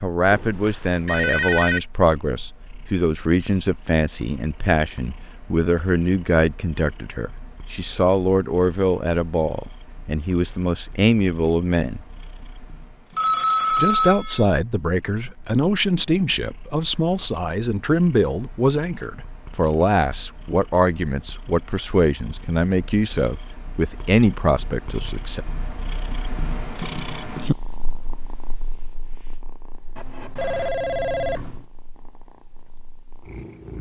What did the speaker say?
How rapid was then my Evelina's progress through those regions of fancy and passion whither her new guide conducted her. She saw Lord Orville at a ball, and he was the most amiable of men. Just outside the breakers, an ocean steamship of small size and trim build was anchored. For alas, what arguments, what persuasions can I make use of with any prospect of success?